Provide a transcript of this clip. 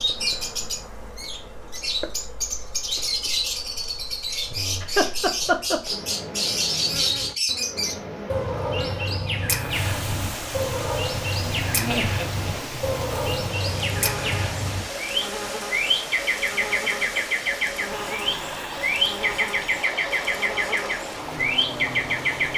(no speech)